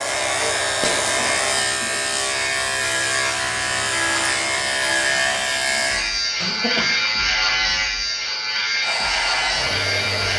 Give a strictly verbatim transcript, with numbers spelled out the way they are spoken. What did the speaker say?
(no speech)